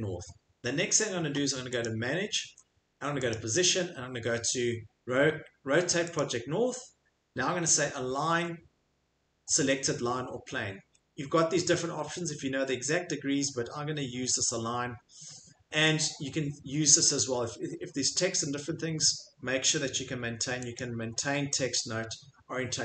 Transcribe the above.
north. The next thing I'm going to do is I'm going to go to Manage, and I'm going to go to Position, and I'm going to go to Rotate Project North. Now I'm going to say Align Selected Line or Plane. You've got these different options if you know the exact degrees, but I'm going to use this Align. And you can use this as well. If there's text and different things, make sure that you can maintain text, note, orientation.